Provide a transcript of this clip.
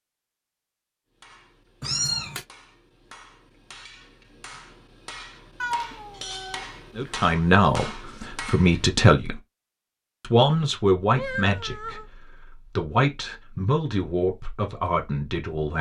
No time now for me to tell you. Swans were white magic. The white mouldy warp of Arden did all that.